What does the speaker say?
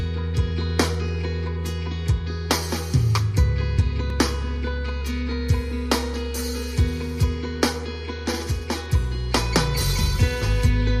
(no speech)